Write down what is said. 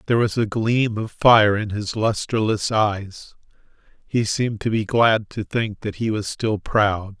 There was a gleam of fire in his lustreless eyes. He seemed to be glad to think that he was still proud.